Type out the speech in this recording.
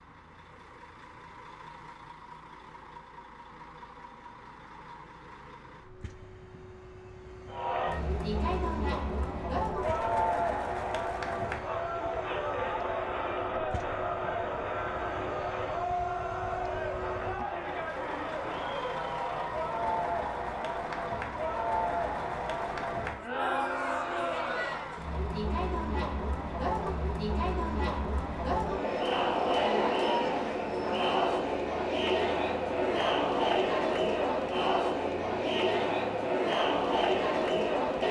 (no speech)